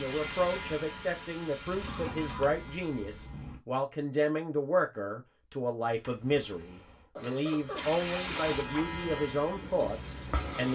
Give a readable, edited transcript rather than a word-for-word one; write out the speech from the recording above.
approach of accepting the fruits of his bright genius while condemning the worker to a life of misery, relieved only by the beauty of his own thoughts and